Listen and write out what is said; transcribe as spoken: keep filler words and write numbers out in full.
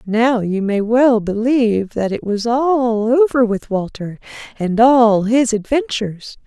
Now you may well believe that it was all over with Walter and all his adventures.